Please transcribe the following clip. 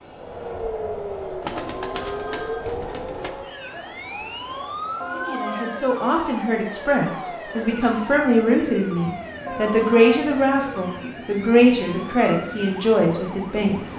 Opinion I had so often heard expressed has become firmly rooted in me, that the greater the rascal, the greater the credit he enjoys with his banks.